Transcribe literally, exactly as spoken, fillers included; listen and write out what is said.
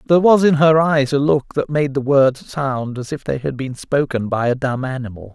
There was in her eyes a look that made the words sound as if they had been spoken by a dumb animal.